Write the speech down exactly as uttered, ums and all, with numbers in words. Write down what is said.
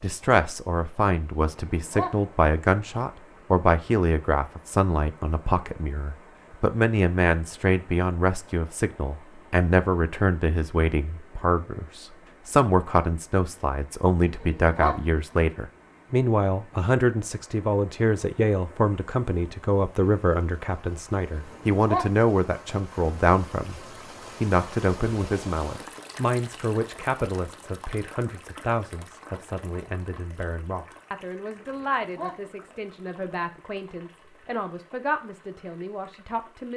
Distress or a find was to be signaled by a gunshot or by heliograph of sunlight on a pocket mirror. But many a man strayed beyond rescue of signal and never returned to his waiting parlors. Some were caught in snowslides only to be dug out years later. Meanwhile, one hundred sixty volunteers at Yale formed a company to go up the river under Captain Snyder. He wanted to know where that chunk rolled down from. He knocked it open with his mallet. Mines for which capitalists have paid hundreds of thousands had suddenly ended in barren rock. Catherine was delighted with this extension of her back acquaintance, and almost forgot Mister Tilney while she talked to Miss